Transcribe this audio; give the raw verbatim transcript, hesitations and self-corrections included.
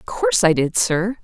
Of course I did, sir.